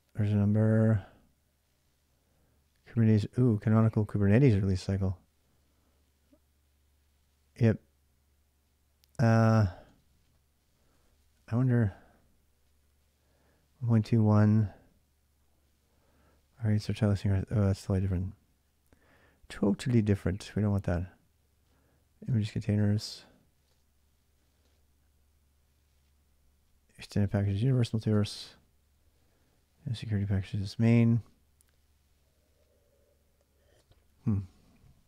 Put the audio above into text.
There's a number. Kubernetes. Ooh, canonical Kubernetes release cycle. Yep. I wonder. 1.21. All right, so telling us. Oh, that's totally different. Totally different. We don't want that. Image containers. Extended packages, universal multiverse. And security packages, main.